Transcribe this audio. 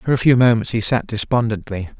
For a few moments he sat despondently,